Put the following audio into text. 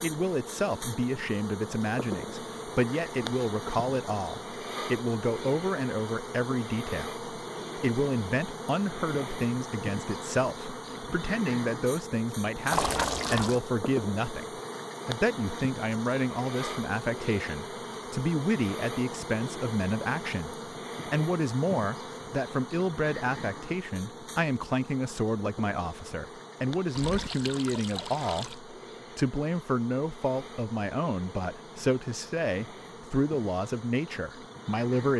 It will itself be ashamed of its imaginings, but yet it will recall it all. It will go over and over every detail. It will invent unheard of things against itself, pretending that those things might happen, and will forgive nothing. I bet you think I am writing all this from affectation, to be witty at the expense of men of action. And what is more, that from ill-bred affectation, I am clanking a sword like my officer. And what is most humiliating of all, to blame for no fault of my own, but, so to say, through the laws of nature. My liver